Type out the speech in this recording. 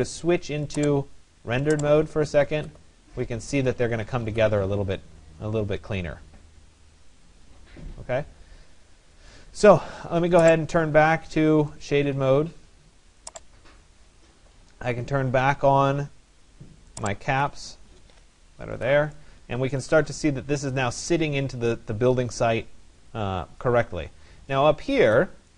switch into rendered mode for a second, we can see that they're going to come together a little bit cleaner. Okay? So let me go ahead and turn back to shaded mode. I can turn back on my caps that are there, and we can start to see that this is now sitting into the building site correctly. Now up here,